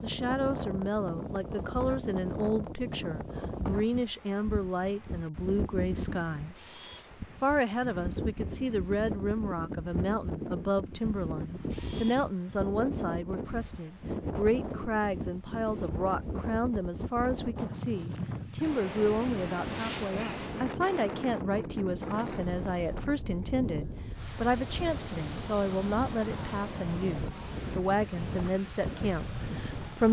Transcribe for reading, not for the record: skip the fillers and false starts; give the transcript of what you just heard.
The shadows are mellow, like the colors in an old picture, greenish amber light and a blue gray sky. Far ahead of us we could see the red rim rock of a mountain above timberline. The mountains on one side were crested. Great crags and piles of rock crowned them as far as we could see. Timber grew only about halfway up. I find I can't write to you as often as I at first intended, but I've a chance today, so I will not let it pass unused. The wagons and then set camp. From